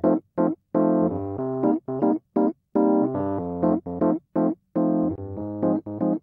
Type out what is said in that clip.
(no speech)